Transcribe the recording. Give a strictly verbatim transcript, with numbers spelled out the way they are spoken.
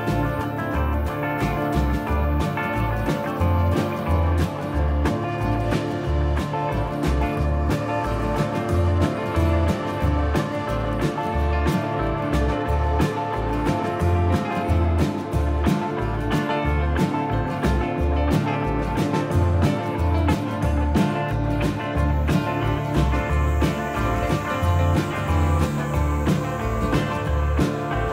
(no speech)